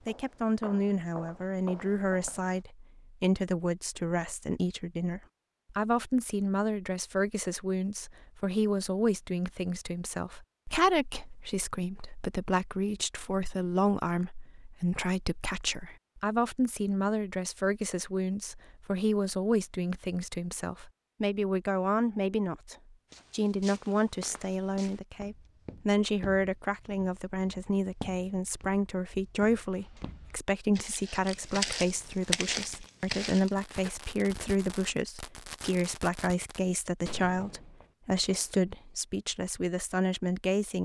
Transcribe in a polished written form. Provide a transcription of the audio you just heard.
They kept on till noon, however, and he drew her aside into the woods to rest and eat her dinner. I've often seen Mother dress Fergus's wounds, for he was always doing things to himself. "Caddoc!" she screamed, but the black reached forth a long arm and tried to catch her. I've often seen Mother dress Fergus's wounds, for he was always doing things to himself. Maybe we go on, maybe not. Jean did not want to stay alone in the cave. Then she heard a crackling of the branches near the cave and sprang to her feet joyfully, expecting to see Caddoc's black face through the bushes. And the black face peered through the bushes. Fierce black eyes gazed at the child, as she stood, speechless with astonishment, gazing